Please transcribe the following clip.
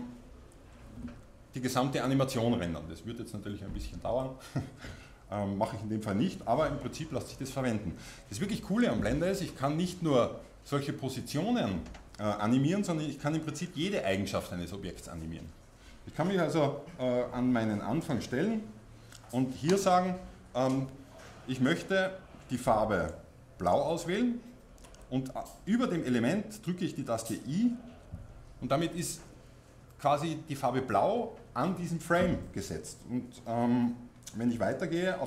die gesamte Animation rendern. Das wird jetzt natürlich ein bisschen dauern, mache ich in dem Fall nicht, aber im Prinzip lässt sich das verwenden. Das wirklich Coole am Blender ist, ich kann nicht nur solche Positionen animieren, sondern ich kann im Prinzip jede Eigenschaft eines Objekts animieren. Ich kann mich also an meinen Anfang stellen und hier sagen, ich möchte die Farbe Blau auswählen und über dem Element drücke ich die Taste I und damit ist quasi die Farbe Blau an diesen Frame gesetzt. Und wenn ich weitergehe,